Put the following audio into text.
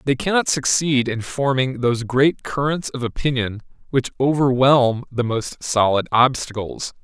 They cannot succeed in forming those great currents of opinion which overwhelm the most solid obstacles.